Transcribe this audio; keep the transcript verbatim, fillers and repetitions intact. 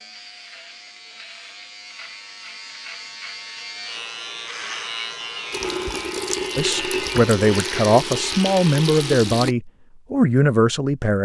Whether they would cut off a small member of their body or universally perish.